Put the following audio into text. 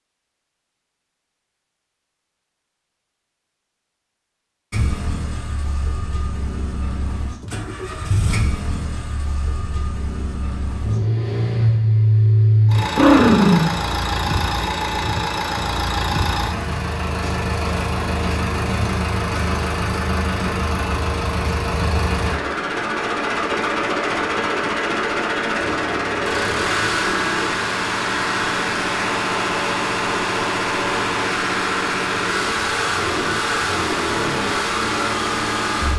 (no speech)